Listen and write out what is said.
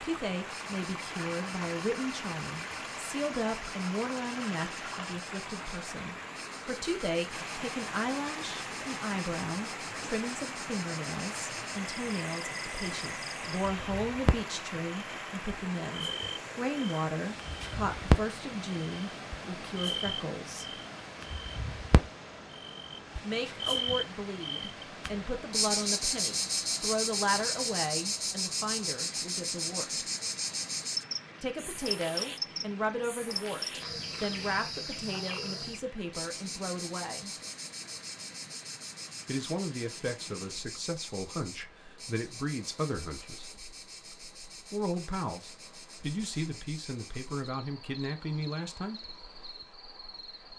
Toothache may be cured by a written charm, sealed up and worn around the neck of the afflicted person. For toothache, take an eyelash, an eyebrow, trimmings of fingernails, and toenails of the patient. Bore a hole in the beech tree and put them in. Rainwater, caught the 1st of June, will cure freckles. Make a wart bleed and put the blood on a penny. Throw the latter away, and the finder will get the wart. Take a potato and rub it over the wart. Then wrap the potato in a piece of paper and throw it away. It is one of the effects of a successful hunch that it breeds other hunches. We're old pals. Did you see the piece in the paper about him kidnapping me last time?